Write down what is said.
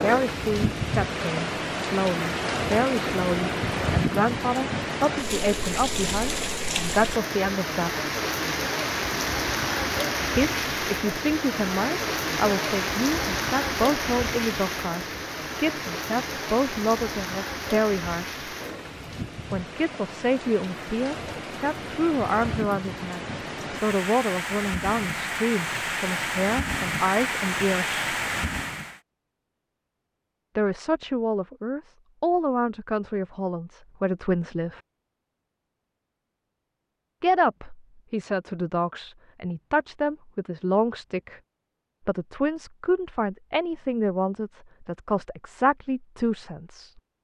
very free stepping, slowly, very slowly, and grandfather opened the apron up behind, and that was the end of that. Kids, if you think you can mind, I will take you and Seth both home in the dog cart. Kit and Seth both nodded their heads very hard. When Kit was safely on the pier, Seth threw her arms around his neck, so the water was running down in streams from his hair and eyes and ears. There is such a wall of earth all around the country of Holland, where the twins live. "Get up," he said to the dogs, and he touched them with his long stick. But the twins couldn't find anything they wanted that cost exactly 2 cents.